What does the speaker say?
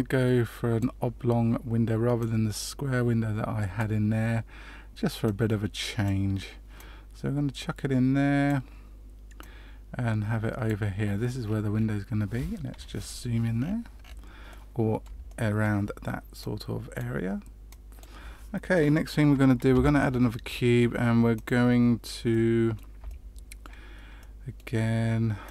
Go for an oblong window rather than the square window that I had in there, just for a bit of a change. So I'm going to chuck it in there and have it over here. This is where the window is going to be. Let's just zoom in there, or around that sort of area. Okay, next thing we're going to do, we're going to add another cube, and we're going to again